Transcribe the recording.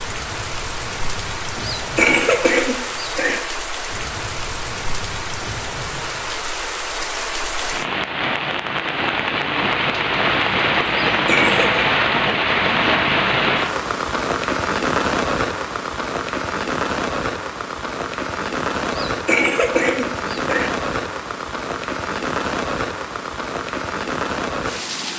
(no speech)